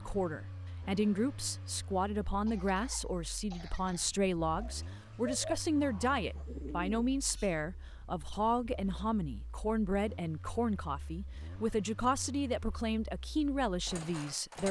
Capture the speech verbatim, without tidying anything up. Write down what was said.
quarter, and in groups, squatted upon the grass or seated upon stray logs, were discussing their diet, by no means spare, of hog and hominy, cornbread and corn coffee, with a jocosity that proclaimed a keen relish of these, their